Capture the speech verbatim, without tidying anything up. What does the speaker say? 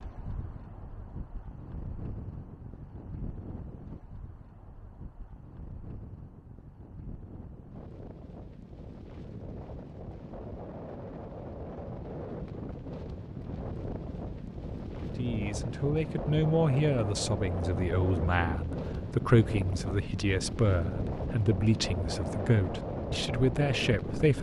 Until they could no more hear the sobbings of the old man, the croakings of the hideous bird, and the bleatings of the goat. With their ship they